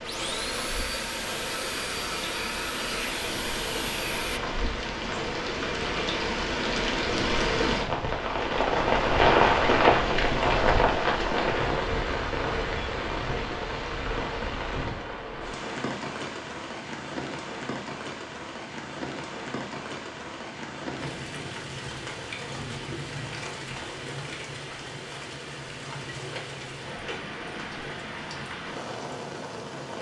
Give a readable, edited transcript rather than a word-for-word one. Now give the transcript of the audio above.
(no speech)